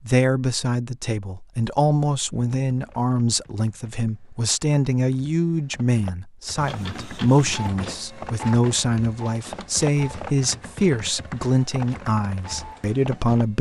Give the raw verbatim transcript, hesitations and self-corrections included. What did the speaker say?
There beside the table, and almost within arm's length of him, was standing a huge man, silent, motionless, with no sign of life, save his fierce, glinting eyes, fixated upon a